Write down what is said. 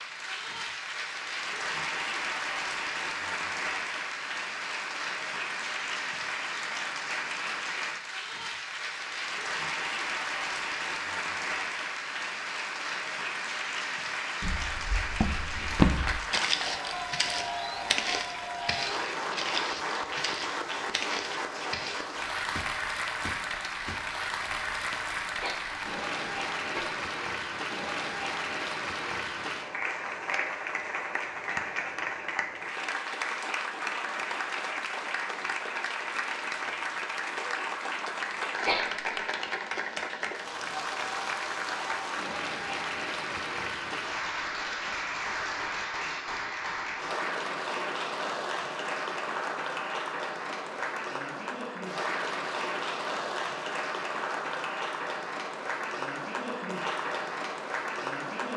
(no speech)